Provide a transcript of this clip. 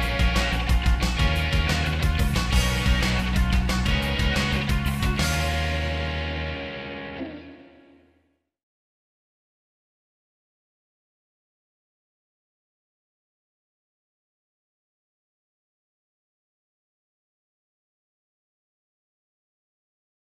(no speech)